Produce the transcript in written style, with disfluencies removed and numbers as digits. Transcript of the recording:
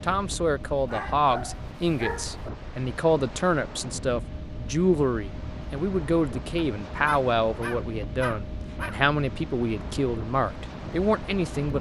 Tom Sawyer called the hogs ingots, and he called the turnips and stuff jewelry. And we would go to the cave and powwow over what we had done, and how many people we had killed and marked. They weren't anything but